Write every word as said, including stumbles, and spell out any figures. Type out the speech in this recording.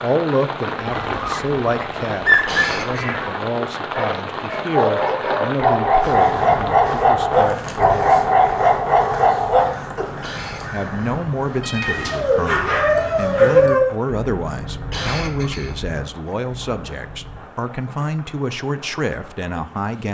All looked and acted so like cats that it wasn't at all surprised to hear one of them purr when Cooper scratched her head. Have no morbid sympathy with crime, embroidered or otherwise. Our wishes as loyal subjects are confined to a short shrift and a high